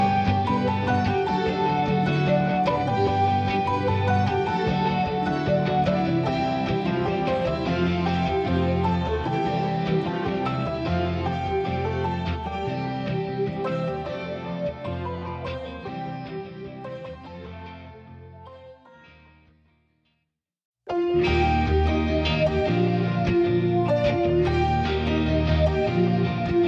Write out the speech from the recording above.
(no speech)